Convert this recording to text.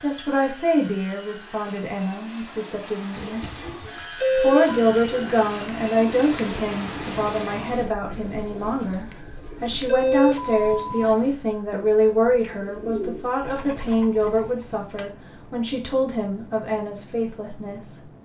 "Just what I say, dear," responded Enna, with deceptive neatness. "Poor Gilbert is gone, and I don't intend to bother my head about him any longer." As she went downstairs, the only thing that really worried her was the thought of the pain Gilbert would suffer when she told him of Anna's faithlessness.